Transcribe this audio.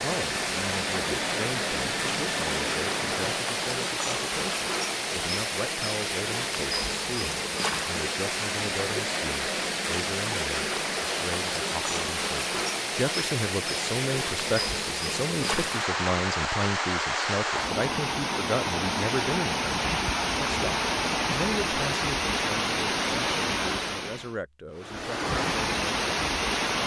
Oh, now with the exchange point, the switch on the safe exactly the same as the computation, with enough wet towels laid in the safe to seal it, and the adjustment in the building steel, laser in the air, displayed as an operating safe. Jefferson had looked at so many prospectuses and so many pictures of mines and pine trees and smelters that I think he'd forgotten that he'd never been in the country. Let's stop. Many of fascinating things resurrectos and